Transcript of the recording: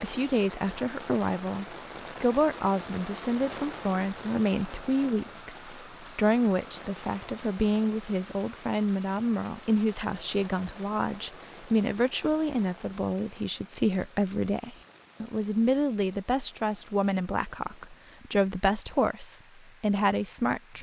A few days after her arrival, Gilbert Osmond descended from Florence and remained 3 weeks, during which the fact of her being with his old friend Madame Merle, in whose house she had gone to lodge, made it virtually inevitable that he should see her every day. Was admittedly the best dressed woman in Black Hawk, drove the best horse, and had a smart